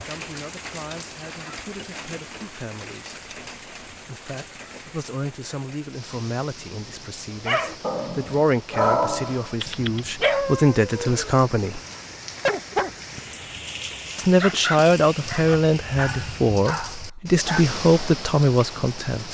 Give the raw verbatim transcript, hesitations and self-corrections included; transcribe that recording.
dumping other clients having the putative head of two families. In fact, it was owing to some legal informality in these proceedings that Roaring Camp, a city of refuge, was indebted to his company. As never child out of Fairyland had before, it is to be hoped that Tommy was content.